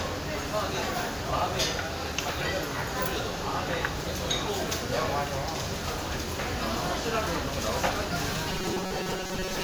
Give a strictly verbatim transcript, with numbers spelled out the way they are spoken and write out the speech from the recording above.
(no speech)